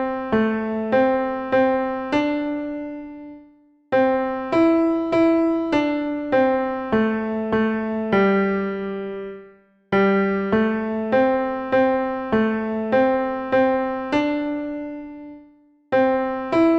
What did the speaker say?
(no speech)